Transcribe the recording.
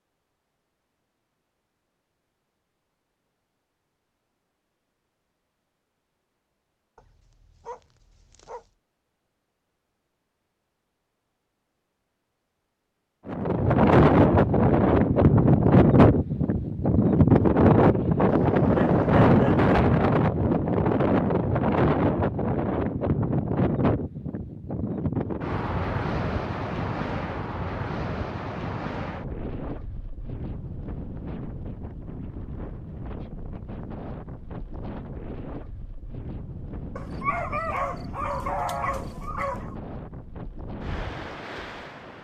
(no speech)